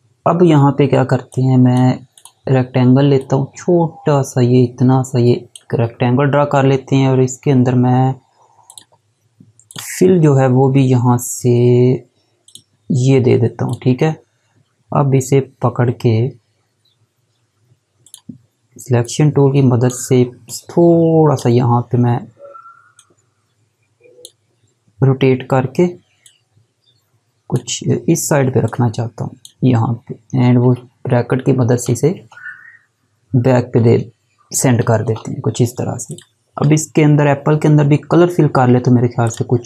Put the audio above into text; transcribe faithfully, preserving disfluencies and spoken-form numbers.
अब यहाँ पे क्या करते हैं, मैं रेक्टेंगल लेता हूँ छोटा सा, ये इतना सा, ये रेक्टेंगल ड्रा कर लेते हैं और इसके अंदर मैं फिल जो है वो भी यहाँ से ये दे देता हूँ। ठीक है, अब इसे पकड़ के सिलेक्शन टूल की मदद से थोड़ा सा यहाँ पे मैं रोटेट करके कुछ इस साइड पे रखना चाहता हूँ यहाँ पे, एंड वो ब्रैकेट की मदद से इसे बैक पे दे सेंड कर देते हैं कुछ इस तरह से। अब इसके अंदर एप्पल के अंदर भी कलर फिल कर ले तो मेरे ख्याल से कुछ